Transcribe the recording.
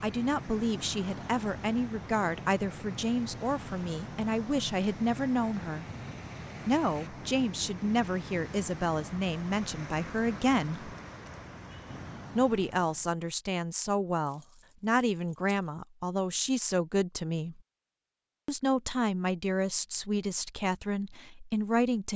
I do not believe she had ever any regard either for James or for me, and I wish I had never known her. No, James should never hear Isabella's name mentioned by her again. Nobody else understands so well, not even Grandma, although she's so good to me. Lose no time, my dearest, sweetest Catherine, in writing to